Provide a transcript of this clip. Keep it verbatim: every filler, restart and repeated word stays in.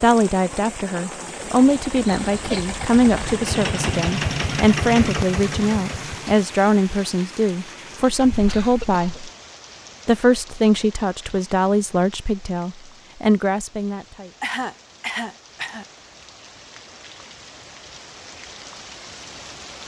Dolly dived after her, only to be met by Kitty coming up to the surface again, and frantically reaching out, as drowning persons do, for something to hold by. The first thing she touched was Dolly's large pigtail, and grasping that tight,